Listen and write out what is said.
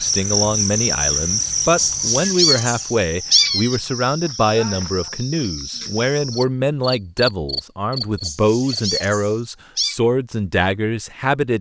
coasting along many islands, but when we were halfway, we were surrounded by a number of canoes, wherein were men like devils, armed with bows and arrows, swords and daggers, habited